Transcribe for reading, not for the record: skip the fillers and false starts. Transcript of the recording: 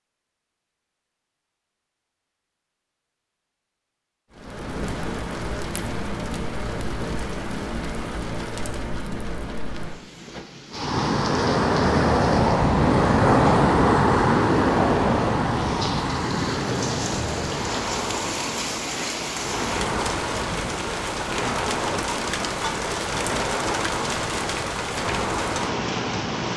(no speech)